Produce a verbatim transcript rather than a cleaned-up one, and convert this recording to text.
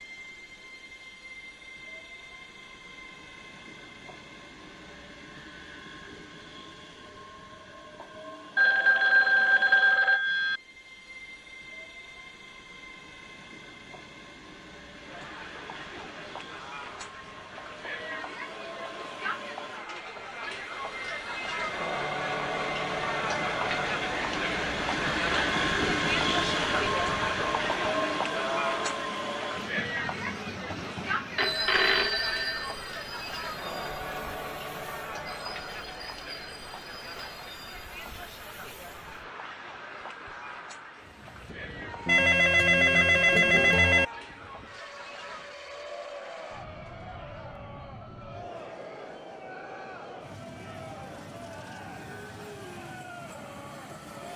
(no speech)